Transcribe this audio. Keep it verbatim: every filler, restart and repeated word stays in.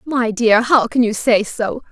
My dear, how can you say so?